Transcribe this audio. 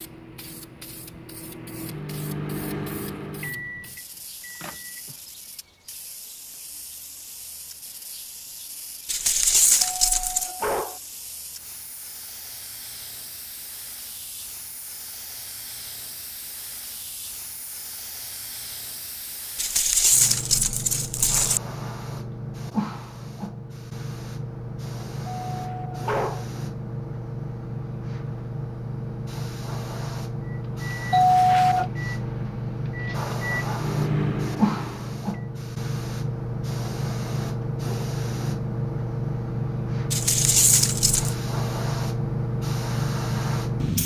(no speech)